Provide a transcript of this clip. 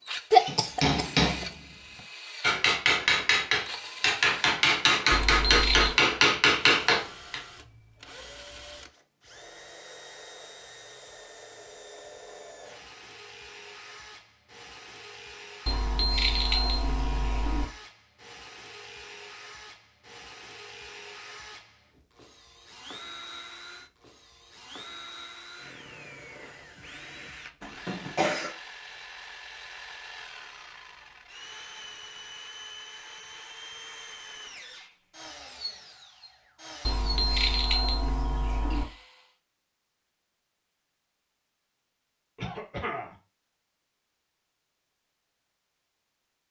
(no speech)